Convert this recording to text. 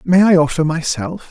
May I offer myself?